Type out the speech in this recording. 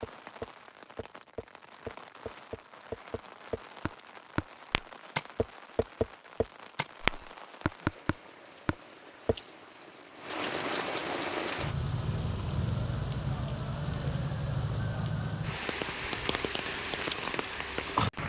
(no speech)